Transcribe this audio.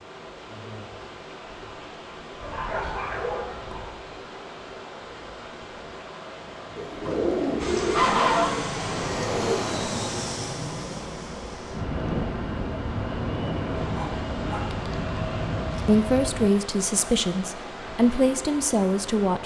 He first raised his suspicions, and placed him so as to watch